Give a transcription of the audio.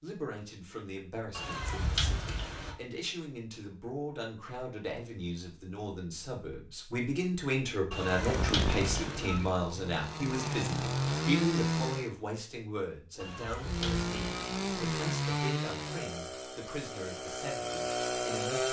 Liberated from the embarrassments of the city, and issuing into the broad, uncrowded avenues of the northern suburbs, we begin to enter upon our natural pace of 10 miles an hour. He was busy, feeling the folly of wasting words, and down to his feet, we placed ahead our friend, the prisoner of the savages, in a